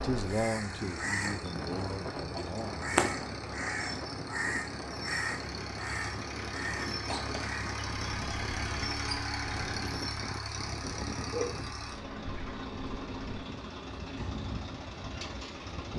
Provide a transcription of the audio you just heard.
'Tis long to eve and world and long.